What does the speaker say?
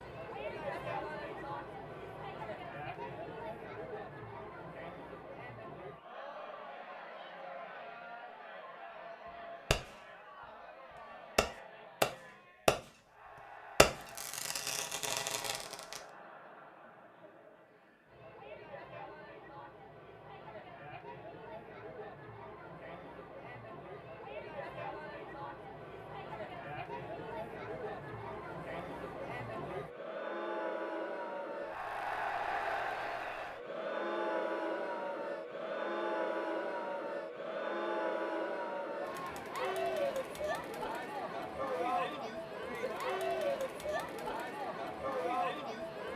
(no speech)